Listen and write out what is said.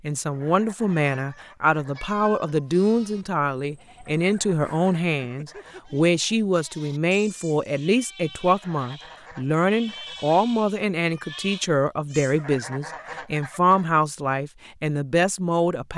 in some wonderful manner out of the power of the dunes entirely and into her own hands, where she was to remain for at least a 12th month, learning all Mother and Annie could teach her of dairy business and farmhouse life and the best mode of